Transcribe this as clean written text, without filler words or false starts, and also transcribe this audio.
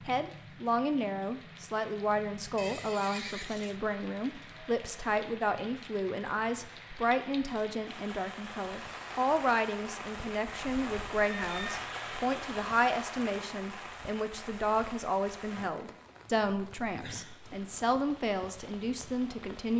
Head, long and narrow, slightly wider in skull, allowing for plenty of brain room, lips tight without any flew, and eyes bright and intelligent and dark in color. All writings in connection with greyhounds point to the high estimation in which the dog has always been held, down with tramps, and seldom fails to induce them to continue